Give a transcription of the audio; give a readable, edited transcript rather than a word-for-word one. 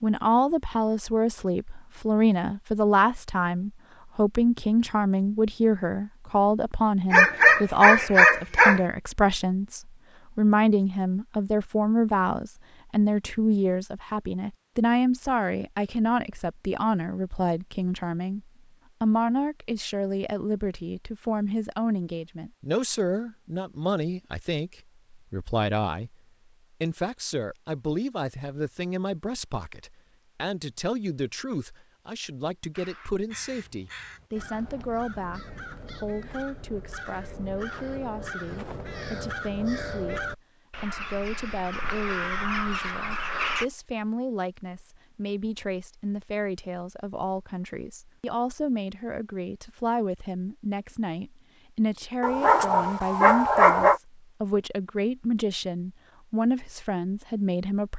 When all the palace were asleep, Florina, for the last time, hoping King Charming would hear her, called upon him with all sorts of tender expressions, reminding him of their former vows and their 2 years of happiness. "Then I am sorry I cannot accept the honour," replied King Charming. "A monarch is surely at liberty to form his own engagement." "No, sir, not money, I think," replied I. "In fact, sir, I believe I have the thing in my breast pocket, and to tell you the truth, I should like to get it put in safety." They sent the girl back, told her to express no curiosity, but to feign sleep, and to go to bed earlier than usual. This family likeness may be traced in the fairy tales of all countries. He also made her agree to fly with him next night in a chariot drawn by winged fairies, of which a great magician, one of his friends, had made him a